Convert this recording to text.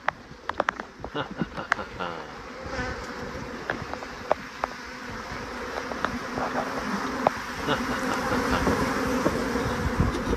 (no speech)